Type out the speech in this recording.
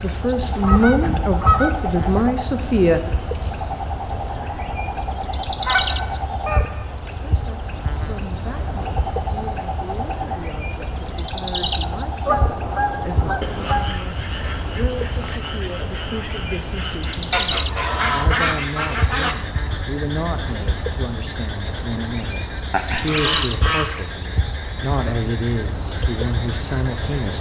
The first moment of hope with my Sophia. We were not made to understand one another. Here's to a portrait, not as it is to one who simultaneously